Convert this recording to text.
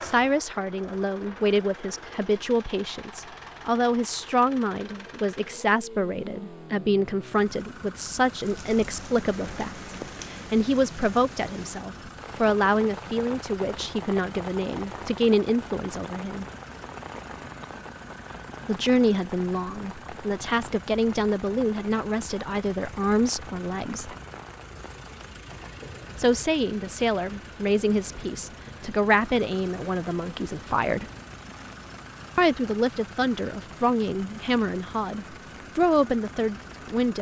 Cyrus Harding alone waited with his habitual patience, although his strong mind was exasperated at being confronted with such an inexplicable fact, and he was provoked at himself for allowing a feeling to which he could not give a name to gain an influence over him. The journey had been long, and the task of getting down the balloon had not rested either their arms or legs. So saying, the sailor, raising his piece, took a rapid aim at one of the monkeys and fired. Cried through the lifted thunder of thronging hammer and hod, "Throw open the third window